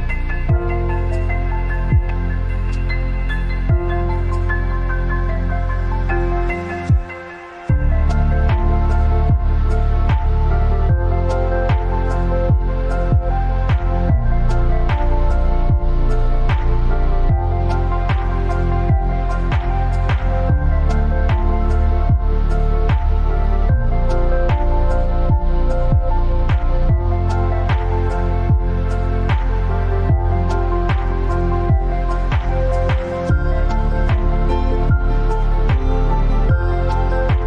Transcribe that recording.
(no speech)